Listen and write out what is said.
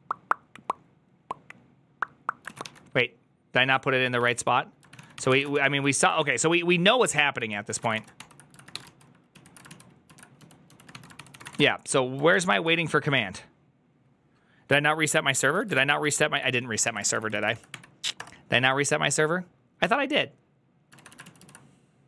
Wait, did I not put it in the right spot? So we saw, okay, so we know what's happening at this point. Yeah, so where's my waiting for command? Did I not reset my server? Did I not reset my, I didn't reset my server, did I? Did I not reset my server? I thought I did.